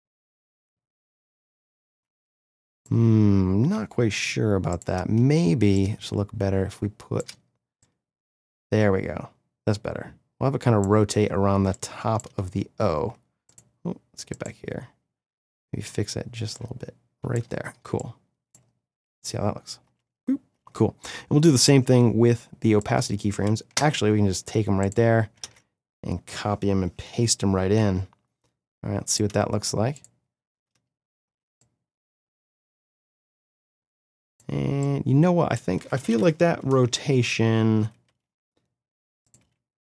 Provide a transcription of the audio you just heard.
Not quite sure about that. Maybe it'll look better if we put... There we go. That's better. We'll have it kind of rotate around the top of the O. Oh, let's get back here. Maybe fix that just a little bit. Right there. Cool. Let's see how that looks. Boop. Cool. And we'll do the same thing with the opacity keyframes. Actually, we can just take them right there and copy them and paste them right in. All right, let's see what that looks like. And you know what? I feel like that rotation